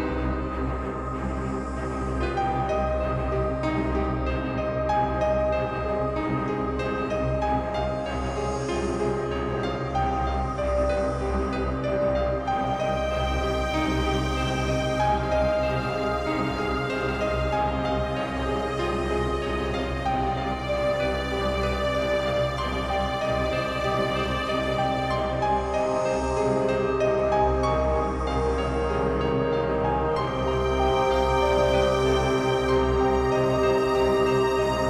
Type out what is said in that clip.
(no speech)